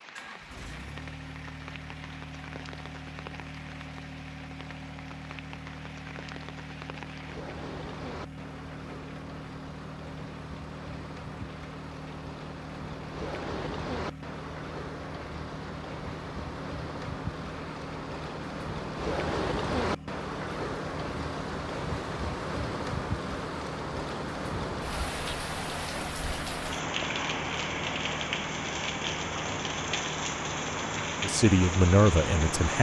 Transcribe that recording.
City of Minerva and its inhabitants